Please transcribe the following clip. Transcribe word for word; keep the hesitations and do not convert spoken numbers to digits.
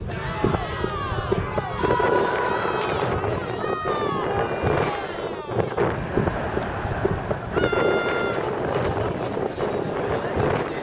(no speech)